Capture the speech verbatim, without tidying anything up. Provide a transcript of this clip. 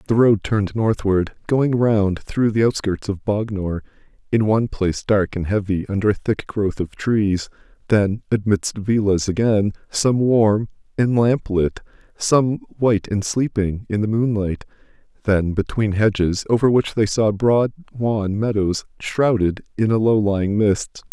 The road turned northward, going round through the outskirts of Bognor, in one place dark and heavy under a thick growth of trees, then, amidst villas again, some warm and lamplit, some white and sleeping in the moonlight, then between hedges over which they saw broad wan meadows shrouded in a low-lying mist.